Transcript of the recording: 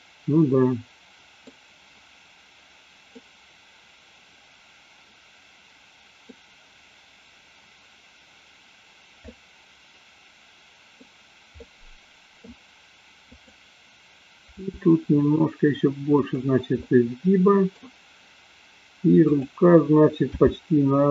Ну да. И тут немножко еще больше, значит, изгиба. И рука, значит, почти на